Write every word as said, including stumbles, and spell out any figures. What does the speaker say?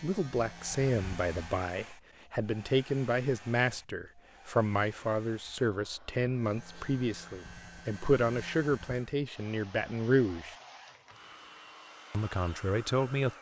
Little Black Sam, by the by, had been taken by his master from my father's service ten months previously, and put on a sugar plantation near Baton Rouge. On the contrary, told me a